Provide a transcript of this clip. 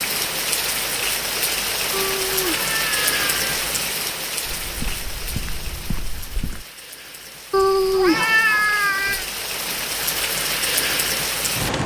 (no speech)